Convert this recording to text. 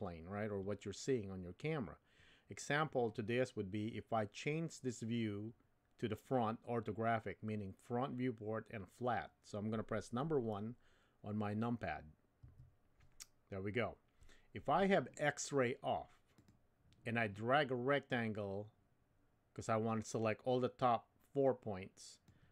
plane, right? Or what you're seeing on your camera. Example to this would be if I change this view to the front orthographic, meaning front viewport and flat. So I'm going to press number 1 on my numpad. There we go. If I have X-ray off and I drag a rectangle because I want to select all the top 4 points,